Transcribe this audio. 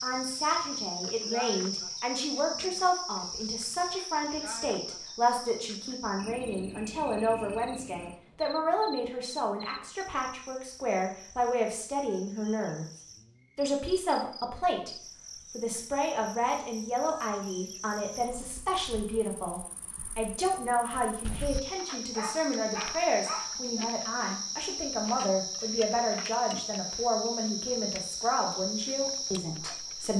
On Saturday, it rained, and she worked herself up into such a frantic state, lest it should keep on raining until and over Wednesday, that Marilla made her sew an extra patchwork square by way of steadying her nerves. There's a piece of a plate with a spray of red and yellow ivy on it that is especially beautiful. I don't know how you can pay attention to the sermon or the prayers when you have it on. I should think a mother would be a better judge than a poor woman who came into scrub, wouldn't you? Isn't, said